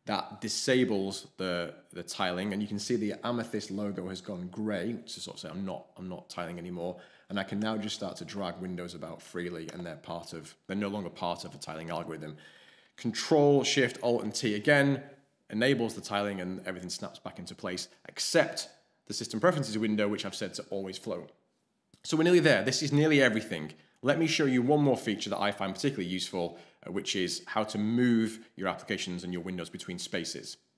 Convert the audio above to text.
that disables the tiling, and you can see the Amethyst logo has gone grey, which is sort of saying I'm not tiling anymore, and I can now just start to drag windows about freely, and they're no longer part of a tiling algorithm. Control, Shift, Alt, and T again enables the tiling, and everything snaps back into place, except the System Preferences window, which I've set to always float. So we're nearly there. This is nearly everything. Let me show you one more feature that I find particularly useful, which is how to move your applications and your windows between spaces.